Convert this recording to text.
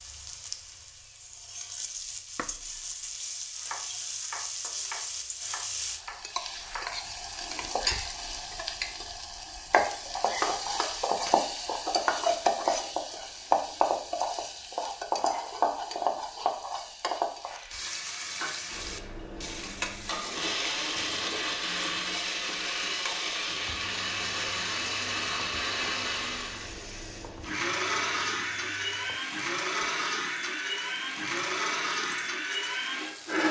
(no speech)